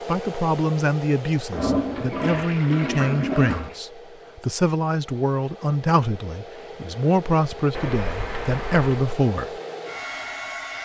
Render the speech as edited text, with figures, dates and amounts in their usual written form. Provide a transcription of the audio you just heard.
Despite the problems and the abuses that every new change brings, the civilized world undoubtedly is more prosperous today than ever before.